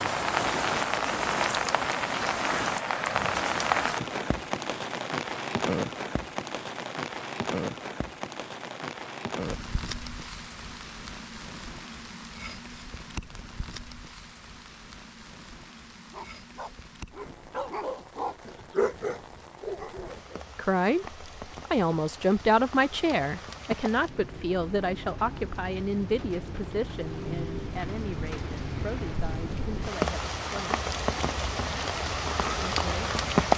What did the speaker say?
Cried? I almost jumped out of my chair. I cannot but feel that I shall occupy an invidious position, at any rate in Rosie's eyes, until I have explained.